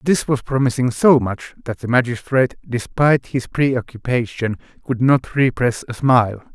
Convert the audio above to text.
This was promising so much that the magistrate, despite his preoccupation, could not repress a smile.